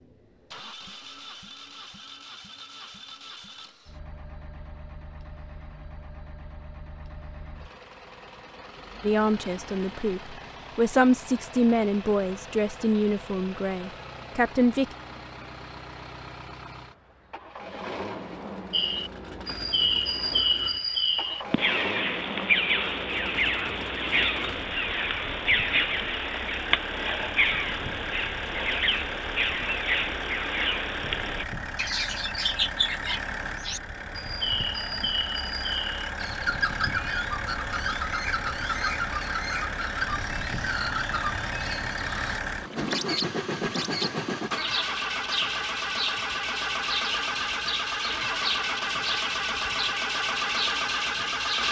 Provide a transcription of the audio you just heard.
The arm chest on the poop, were some 60 men and boys dressed in uniform grey. Captain Vick...